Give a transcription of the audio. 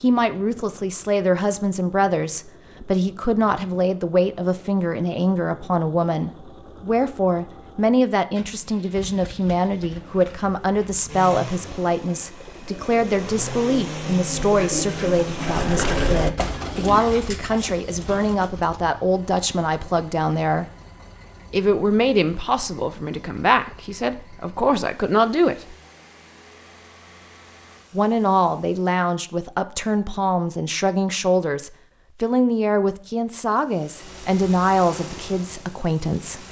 He might ruthlessly slay their husbands and brothers, but he could not have laid the weight of a finger in anger upon a woman. Wherefore, many of that interesting division of humanity who had come under the spell of his politeness declared their disbelief in the stories circulated about Mr. Kidd. The Guadalupe country is burning up about that old Dutchman I plugged down there. If it were made impossible for me to come back, he said, of course I could not do it. One and all, they lounged with upturned palms and shrugging shoulders, filling the air with quien sages and denials of the Kidd's acquaintance.